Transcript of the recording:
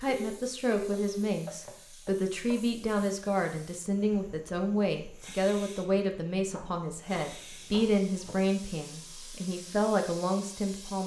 Kite met the stroke with his mace, but the tree beat down his guard and, descending with its own weight, together with the weight of the mace upon his head, beat in his brain pan, and he fell like a long-stemmed palm